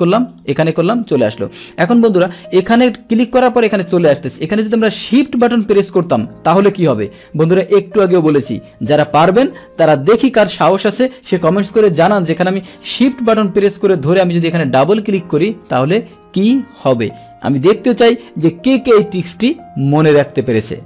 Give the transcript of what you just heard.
করলাম, এখানে করলাম, চলে আসলো। এখন বন্ধুরা এখানে ক্লিক করার পর এখানে চলে আসতেছে। এখানে যদি আমরা শিফট বাটন প্রেস করতাম তাহলে কি হবে বন্ধুরা, একটু আগেও বলেছি, যারা পারবেন তারা দেখি কার সাহস আছে সে কমেন্টস করে জানান, যেখানে আমি শিফট বাটন প্রেস করে ধরে আমি যদি এখানে ডাবল ক্লিক করি তাহলে কি হবে। আমি দেখতে চাই যে কে কে এই ট্রিক্সটি মনে রাখতে পেরেছে।